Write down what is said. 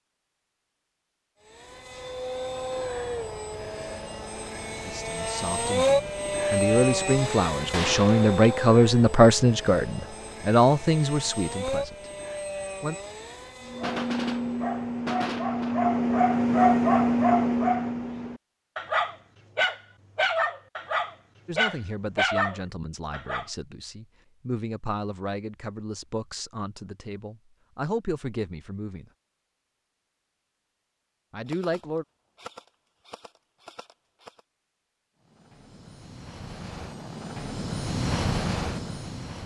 Soft and the early spring flowers were showing their bright colors in the parsonage garden, and all things were sweet and pleasant. There's nothing here but this young gentleman's library, said Lucy, moving a pile of ragged, coverless books onto the table. I hope you'll forgive me for moving them. I do like Lord...